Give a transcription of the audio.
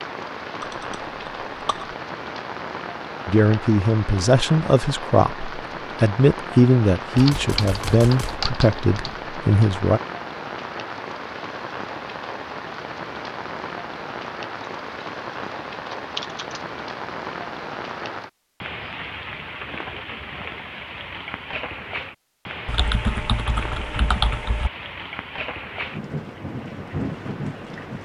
Guarantee him possession of his crop. Admit even that he should have been protected in his right.